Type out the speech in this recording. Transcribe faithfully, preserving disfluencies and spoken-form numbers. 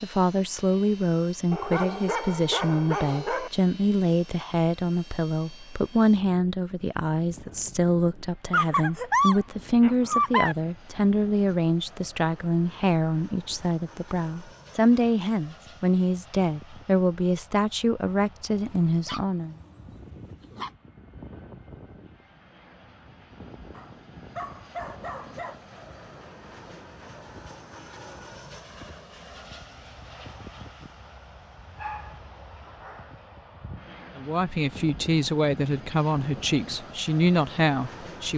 The father slowly rose and quitted his position on the bed, gently laid the head on the pillow, put one hand over the eyes that still looked up to heaven, and with the fingers of the other tenderly arranged the straggling hair on each side of the brow. Some day hence, when he is dead, there will be a statue erected in his honor. Wiping a few tears away that had come on her cheeks, she knew not how, she